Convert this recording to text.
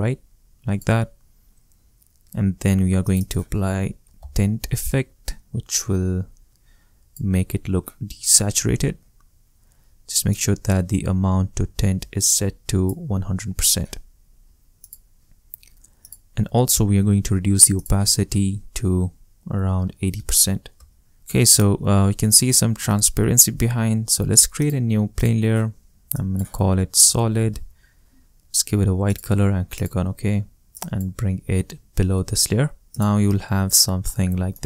right, like that. And then we are going to apply tint effect, which will make it look desaturated. Just make sure that the amount to tint is set to 100%. And also we are going to reduce the opacity to around 80%. Okay, so we can see some transparency behind. So let's create a new plane layer. I'm going to call it solid. Just give it a white color and click on OK and bring it below this layer. Now you will have something like this.